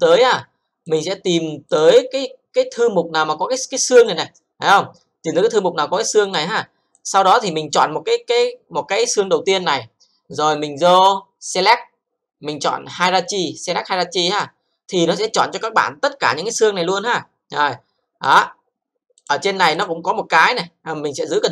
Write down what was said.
tới mình sẽ tìm tới cái thư mục nào mà có cái xương này này, thấy không? Tìm tới cái thư mục nào có cái xương này Sau đó thì mình chọn một cái xương đầu tiên này, rồi mình vô select, mình chọn hierarchy, select hierarchy thì nó sẽ chọn cho các bạn tất cả những cái xương này luôn Rồi. Đó. Ở trên này nó cũng có một cái này, mình sẽ giữ